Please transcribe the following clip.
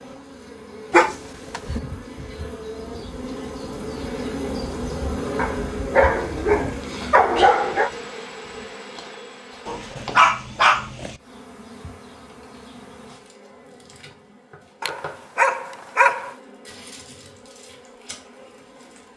(no speech)